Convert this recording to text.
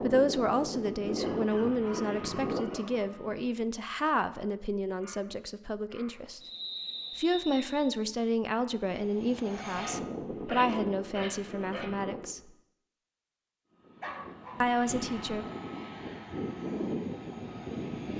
But those were also the days when a woman was not expected to give or even to have an opinion on subjects of public interest. Few of my friends were studying algebra in an evening class, but I had no fancy for mathematics. I was a teacher.